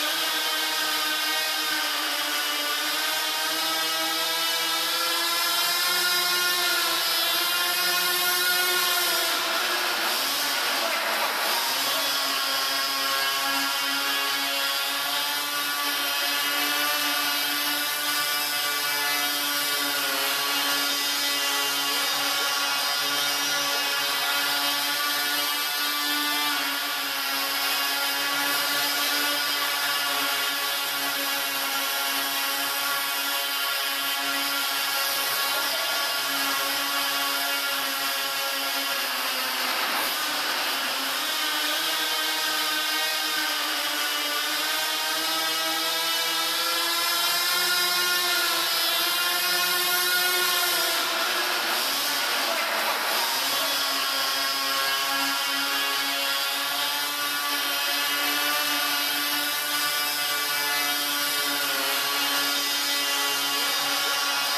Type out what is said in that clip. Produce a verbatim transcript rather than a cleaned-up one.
(no speech)